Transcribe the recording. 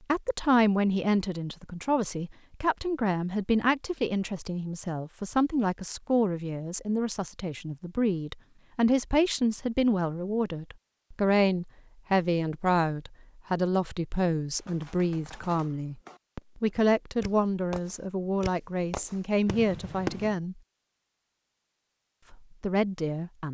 At the time when he entered into the controversy, Captain Graham had been actively interesting himself for something like a score of years in the resuscitation of the breed, and his patience had been well rewarded. Geraint, heavy and proud, had a lofty pose and breathed calmly. "We collected wanderers of a warlike race and came here to fight again." The red deer and